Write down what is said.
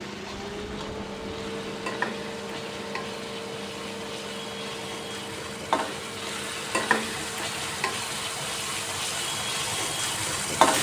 (no speech)